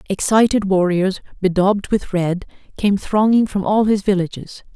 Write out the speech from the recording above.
Excited warriors, bedaubed with red, came thronging from all his villages.